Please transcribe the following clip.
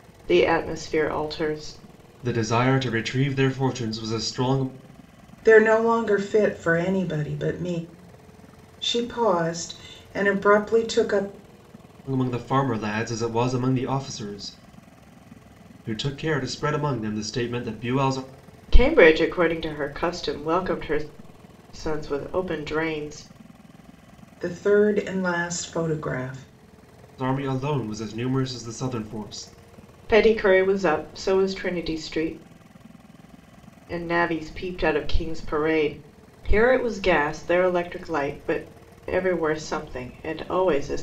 The atmosphere alters. The desire to retrieve their fortunes was as strong. They're no longer fit for anybody but me. She paused and abruptly took up among the farmer lads as it was among the officers, who took care to spread among them the statement that Buell's... Cambridge, according to her custom, welcomed her sons with open drains. The third and last photograph. The army alone was as numerous as the Southern force. Pettycurry was up, so was Trinity Street, and navvies peeped out of King's Parade. Here it was gas, there electric light, but everywhere something, and always a